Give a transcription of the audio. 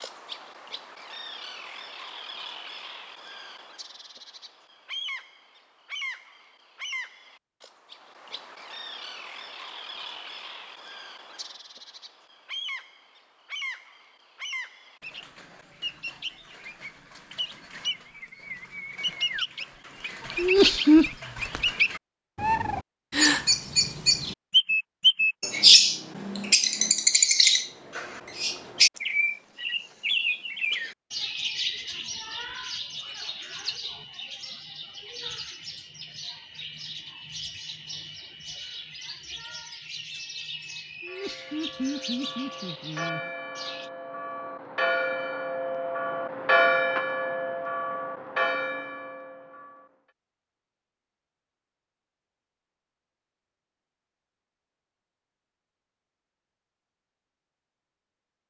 (no speech)